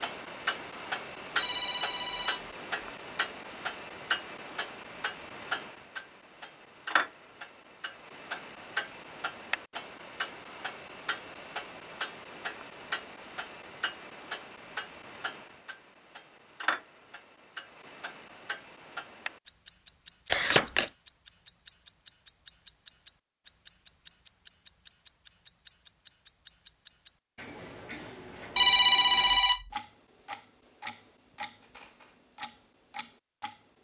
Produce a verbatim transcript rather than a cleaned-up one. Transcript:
(no speech)